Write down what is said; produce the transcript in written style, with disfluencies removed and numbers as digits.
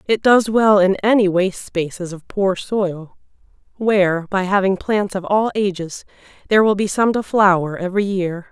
It does well in any waste spaces of poor soil, where, by having plants of all ages, there will be some to flower every year.